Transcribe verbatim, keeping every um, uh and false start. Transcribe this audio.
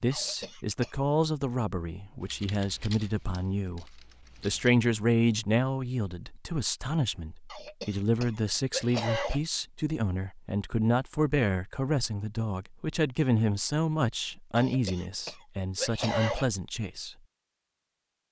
This is the cause of the robbery which he has committed upon you." The stranger's rage now yielded to astonishment. He delivered the six-livre piece to the owner, and could not forbear caressing the dog, which had given him so much uneasiness and such an unpleasant chase.